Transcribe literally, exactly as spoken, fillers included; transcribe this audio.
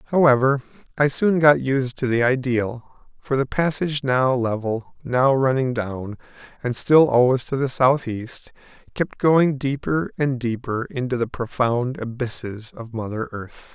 However, I soon got used to the ideal, for the passage now level, now running down, and still always to the southeast, kept going deeper and deeper into the profound abysses of Mother Earth.